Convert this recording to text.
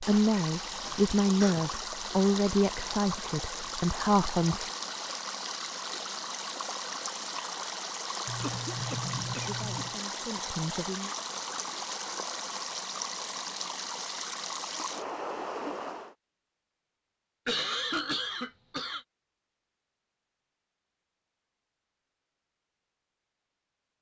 And now, with my nerves already excited and half without some symptoms of